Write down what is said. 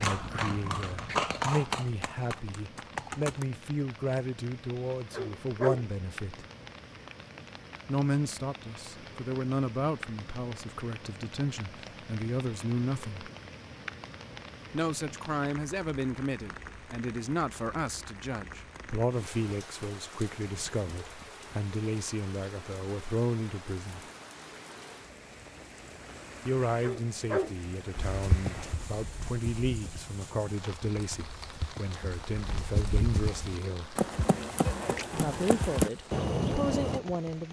my Creator, make me happy. Let me feel gratitude towards you for one benefit. No men stopped us, for there were none about from the Palace of Corrective Detention, and the others knew nothing. No such crime has ever been committed, and it is not for us to judge. The plot of Felix was quickly discovered, and DeLacy and Agatha were thrown into prison. He arrived in safety at a town about 20 leagues from the cottage of DeLacy, when her attendant fell dangerously ill. Properly folded, closing at one end of